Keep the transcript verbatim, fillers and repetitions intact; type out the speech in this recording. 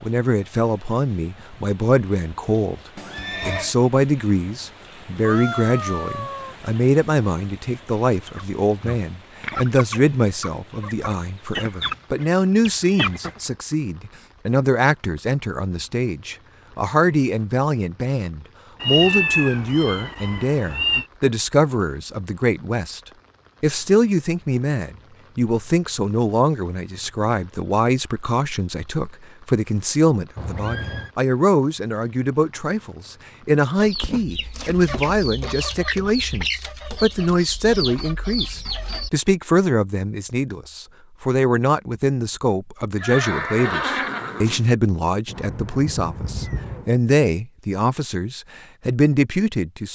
Whenever it fell upon me, my blood ran cold. And so by degrees, very gradually, I made up my mind to take the life of the old man, and thus rid myself of the eye for ever. But now new scenes succeed, and other actors enter on the stage, a hardy and valiant band, molded to endure and dare, the discoverers of the great West. If still you think me mad, you will think so no longer when I describe the wise precautions I took for the concealment of the body. I arose and argued about trifles, in a high key and with violent gesticulations, but the noise steadily increased. To speak further of them is needless, for they were not within the scope of the Jesuit labors. The nation had been lodged at the police office, and they, the officers, had been deputed to